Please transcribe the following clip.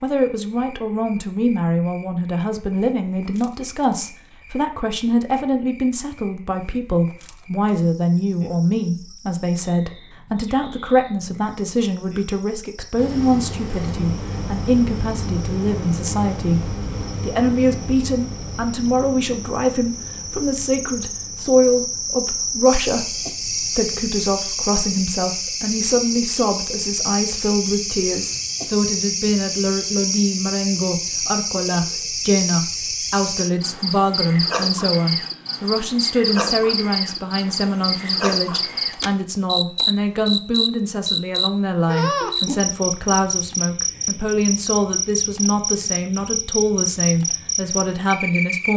Whether it was right or wrong to remarry while one had a husband living they did not discuss, for that question had evidently been settled by people "wiser than you or me," as they said, and to doubt the correctness of that decision would be to risk exposing one's stupidity and incapacity to live in society. "The enemy is beaten, and tomorrow we shall drive him from the sacred soil of Russia," said Kutuzov, crossing himself, and he suddenly sobbed as his eyes filled with tears. "So it has been at Lodi, Marengo, Arcola, Jena, Austerlitz, Wagram, and so on." The Russians stood in serried ranks behind Semyonov's village and its knoll, and their guns boomed incessantly along their line and sent forth clouds of smoke. Napoleon saw that this was not the same, not at all the same, as what had happened in his former